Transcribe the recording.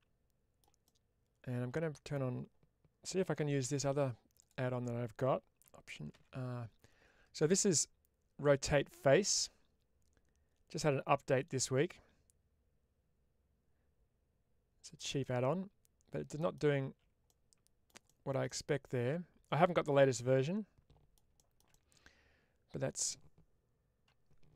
And I'm going to turn on, see if I can use this other add-on that I've got. Option. So this is Rotate Face. Just had an update this week. It's a cheap add-on, but it's not doing what I expect there. I haven't got the latest version, but that's